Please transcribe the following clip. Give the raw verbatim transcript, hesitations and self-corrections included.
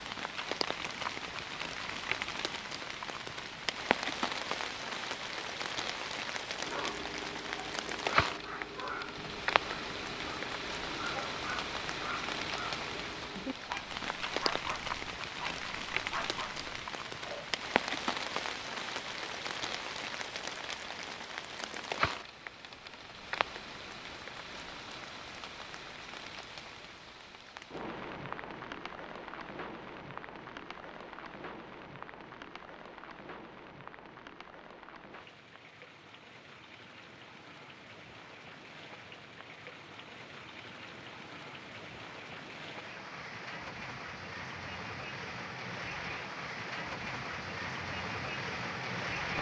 (no speech)